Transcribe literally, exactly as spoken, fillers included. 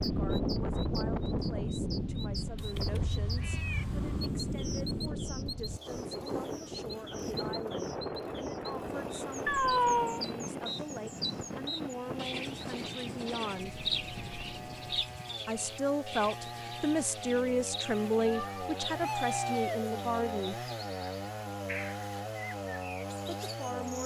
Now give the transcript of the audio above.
garden was a wild place to my southern notions, but it extended for some distance along the shore of the island, and it offered some pleasant views of the lake and the moorland country beyond. I still felt the mysterious trembling which had oppressed me in the garden.